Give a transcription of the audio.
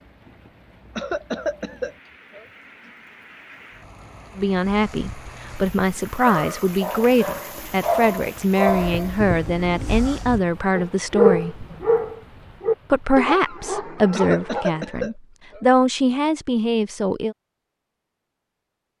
Be unhappy, but my surprise would be greater at Frederick's marrying her than at any other part of the story. But perhaps, observed Catherine, though she has behaved so ill